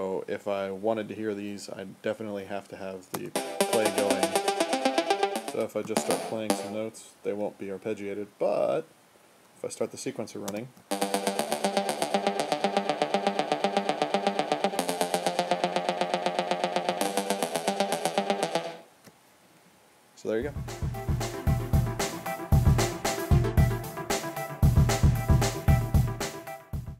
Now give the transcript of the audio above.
So if I wanted to hear these, I'd definitely have to have the play going. So if I just start playing some notes, they won't be arpeggiated, but if I start the sequencer running, so there you go.